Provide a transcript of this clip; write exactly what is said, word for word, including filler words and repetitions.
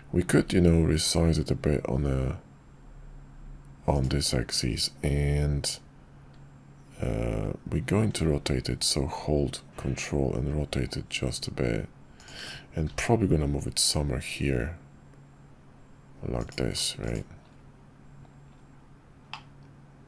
We could, you know, resize it a bit on a on this axis, and uh, we're going to rotate it, so hold control and rotate it just a bit, and probably gonna move it somewhere here like this, right?